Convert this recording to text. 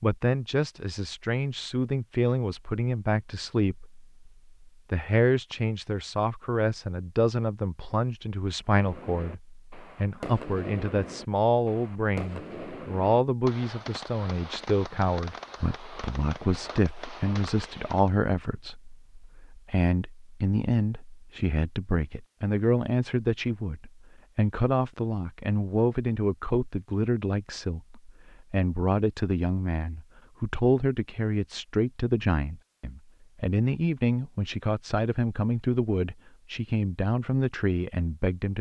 But then, just as the strange soothing feeling was putting him back to sleep, the hairs changed their soft caress, and a dozen of them plunged into his spinal cord and upward into that small old brain where all the boogies of the Stone Age still cowered. But the lock was stiff and resisted all her efforts, and in the end she had to break it. And the girl answered that she would, and cut off the lock and wove it into a coat that glittered like silk, and brought it to the young man, who told her to carry it straight to the giant. And in the evening, when she caught sight of him coming through the wood, she came down from the tree and begged him to